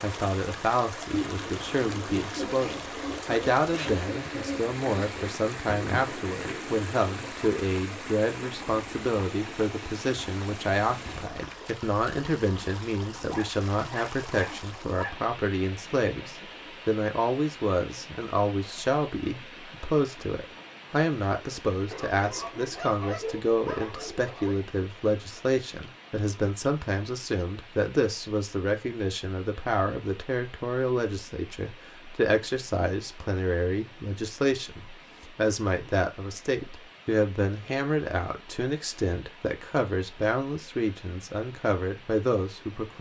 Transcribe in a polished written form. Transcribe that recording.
I thought it a fallacy which would surely be exploded. I doubted then, and still more for some time afterward, when held to a dread responsibility for the position which I occupied. If non-intervention means that we shall not have protection for our property in slaves, then I always was, and always shall be, opposed to it. I am not disposed to ask this Congress to go into speculative legislation. It has been sometimes assumed that this was the recognition of the power of the territorial legislature to exercise plenary legislation, as might that of a state. We have been hammered out to an extent that covers boundless regions uncovered by those who proclaim